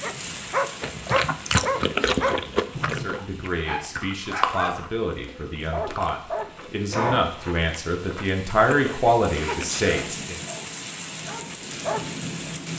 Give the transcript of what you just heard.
a certain degree of specious plausibility for the untaught, it is enough to answer that the entire equality of the States